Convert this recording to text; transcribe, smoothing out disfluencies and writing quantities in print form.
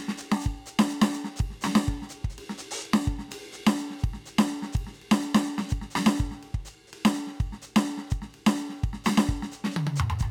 (no speech)